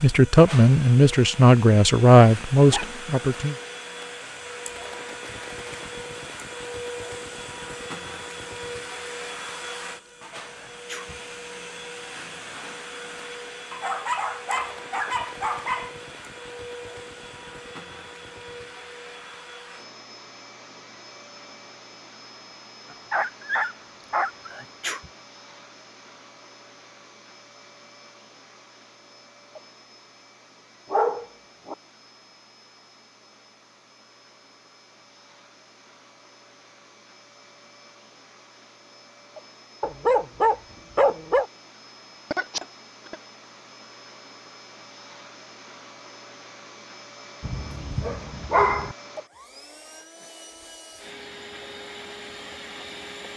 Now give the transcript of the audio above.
Mr. Tupman and Mr. Snodgrass arrived most opportune.